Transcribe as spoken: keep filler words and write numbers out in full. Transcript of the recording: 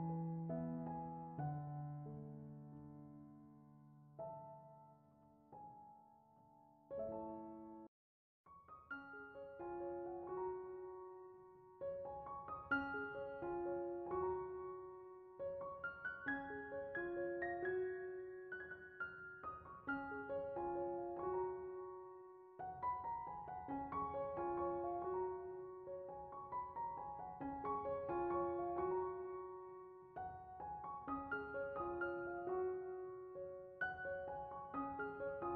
(no speech)